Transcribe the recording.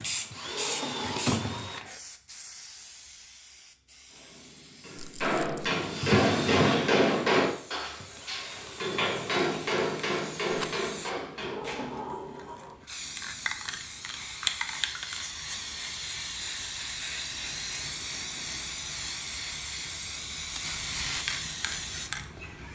(no speech)